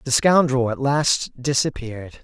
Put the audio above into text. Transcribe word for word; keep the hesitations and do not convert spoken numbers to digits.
The scoundrel at last disappeared.